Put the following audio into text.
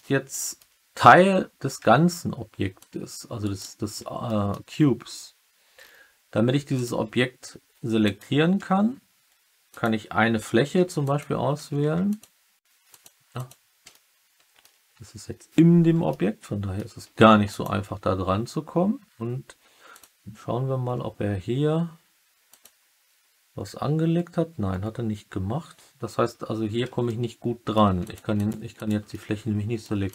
jetzt Teil des ganzen Objektes, also des Cubes. Damit ich dieses Objekt selektieren kann, kann ich eine Fläche zum Beispiel auswählen. Ja. Das ist jetzt in dem Objekt, von daher ist es gar nicht so einfach, da dran zu kommen. Und schauen wir mal, ob er hier was angelegt hat. Nein, hat er nicht gemacht. Das heißt also, hier komme ich nicht gut dran. Ich kann jetzt die Fläche nämlich nicht selektieren.